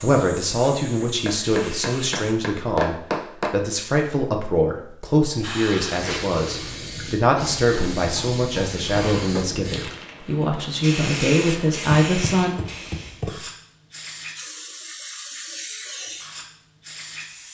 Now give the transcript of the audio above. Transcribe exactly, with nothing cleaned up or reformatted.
However, the solitude in which he stood was so strangely calm that this frightful uproar, close and furious as it was, did not disturb him by so much as the shadow of a misgiving. He watches you by day with his eye the sun.